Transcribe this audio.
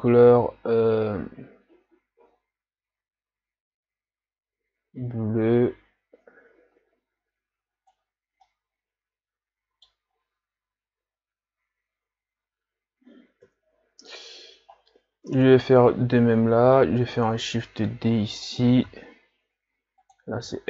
couleur bleu. Je vais faire de même là, je vais faire un Shift D ici. Là c'est